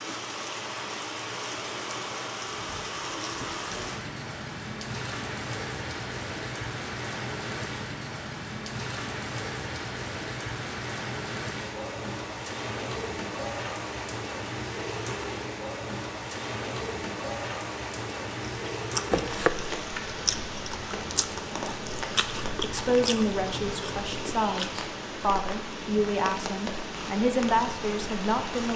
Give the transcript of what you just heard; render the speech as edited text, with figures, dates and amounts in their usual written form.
Exposing the wretch's crushed sides, Father, Yuli asked him, and his ambassadors have not been